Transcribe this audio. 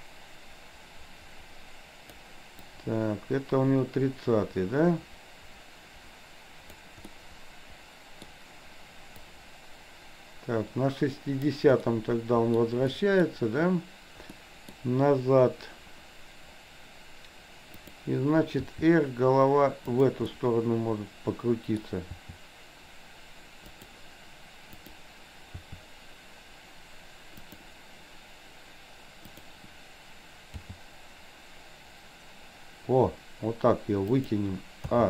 Так, это у него 30-й, да? Так, на 60-м тогда он возвращается, да? Назад. И значит R голова в эту сторону может покрутиться. О, вот так ее вытянем.